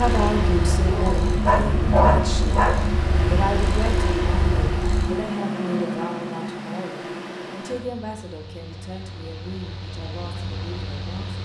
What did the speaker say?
have argued so much that I regret taking only would I have made a vow not to quarrel until the ambassador came to turn to me a ring which I lost in the evening.